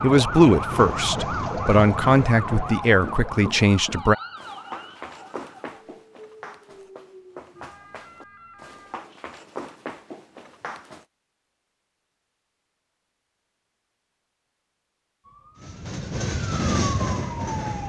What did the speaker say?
It was blue at first, but on contact with the air quickly changed to brown.